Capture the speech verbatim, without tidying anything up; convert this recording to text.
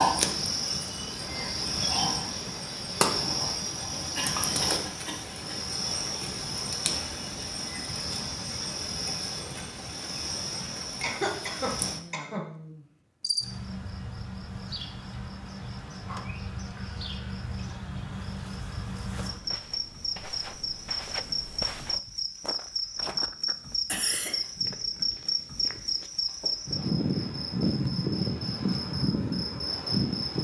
(no speech)